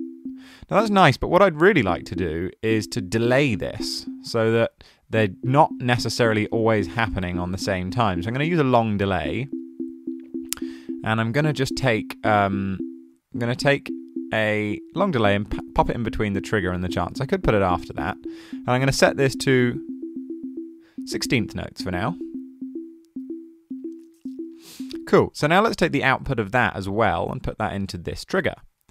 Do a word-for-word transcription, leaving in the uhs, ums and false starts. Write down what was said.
Now that's nice, but what I'd really like to do is to delay this so that they're not necessarily always happening on the same time. So I'm going to use a long delay, and I'm going to just take um, I'm going to take a long delay and pop it in between the trigger and the chance. I could put it after that, and I'm going to set this to sixteenth notes for now. Cool. So now let's take the output of that as well and put that into this trigger.